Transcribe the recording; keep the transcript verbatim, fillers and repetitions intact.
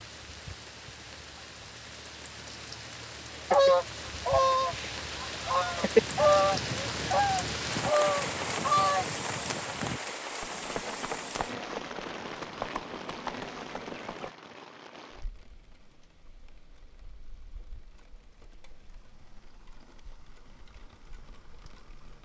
(no speech)